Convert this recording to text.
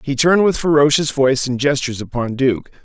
He turned with ferocious voice and gestures upon Duke,